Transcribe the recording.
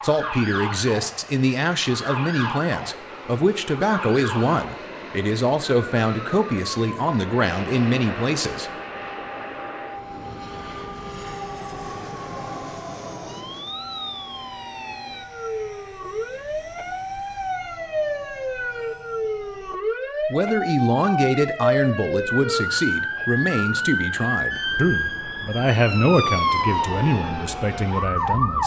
Saltpeter exists in the ashes of many plants, of which tobacco is one. It is also found copiously on the ground in many places. Whether elongated iron bullets would succeed remains to be tried. True, but I have no account to give to anyone respecting what I have done myself.